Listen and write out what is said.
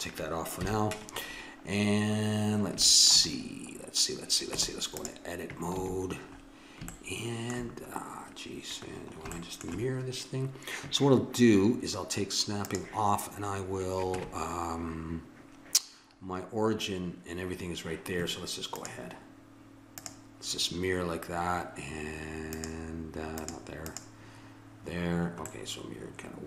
take that off for now. And let's see. Let's go into edit mode. And, geez, do I just mirror this thing? So what I'll do is I'll take snapping off, and I will, my origin and everything is right there. So let's just go ahead. Let's just mirror like that, and not there. There. Okay, so mirror kind of